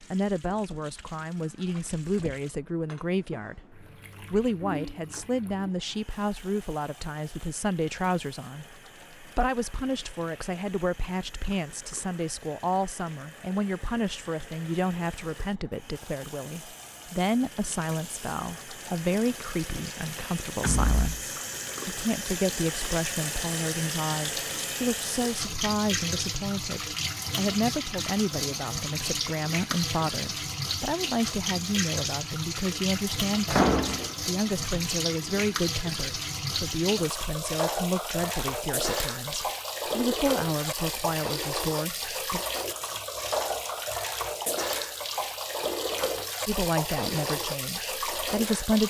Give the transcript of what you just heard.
Annetta Bell's worst crime was eating some blueberries that grew in the graveyard. Willie White had slid down the sheep house roof a lot of times with his Sunday trousers on. But I was punished for it because I had to wear patched pants to Sunday school all summer, and when you're punished for a thing, you don't have to repent of it, declared Willie. Then a silence fell, a very creepy, uncomfortable silence. I can't forget the expression in Paul Harding's eyes. He looked so surprised and disappointed. I had never told anybody about them except Grandma and Father, but I would like to have you know about them because you understand them. The youngest twin sailor is very good-tempered, but the oldest twin sailor can look dreadfully fierce at times. It was a full hour before quiet was restored. People like that never change. That is a splendid